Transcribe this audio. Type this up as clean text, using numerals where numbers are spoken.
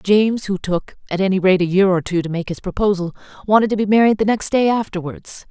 James, who took at any rate a year or two to make his proposal, wanted to be married the next day afterwards.